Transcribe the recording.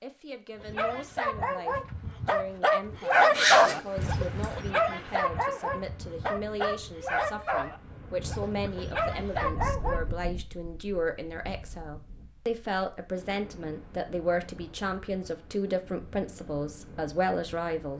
If he had given no sign of life during the empire, it is because he had not been compelled to submit to the humiliations and suffering which so many of the emigrants were obliged to endure in their exile. They felt a presentiment that they were to be champions of two different principles as well as rivals.